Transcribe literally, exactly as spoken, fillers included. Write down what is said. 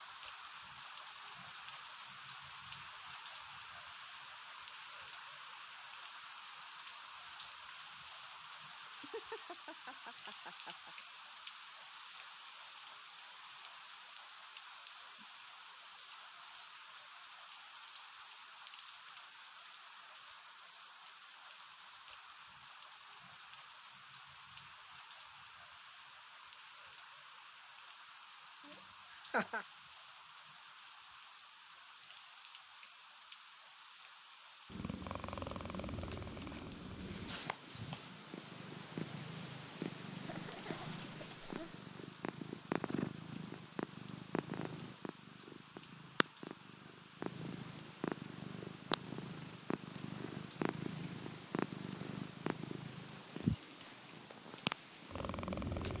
(no speech)